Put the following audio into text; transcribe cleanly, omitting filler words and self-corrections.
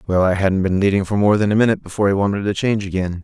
Well, I hadn't been leading for more than a minute before he wanted to change again.